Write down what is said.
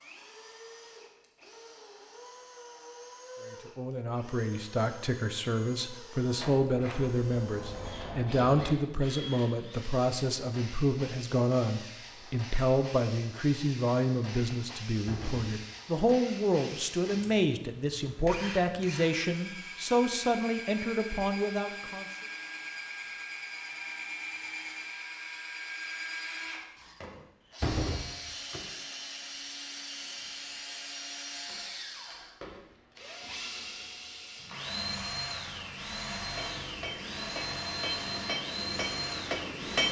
to own and operate a stock ticker service for the sole benefit of their members, and down to the present moment the process of improvement has gone on, impelled by the increasing volume of business to be reported. The whole world stood amazed at this important accusation, so suddenly entered upon without consequence.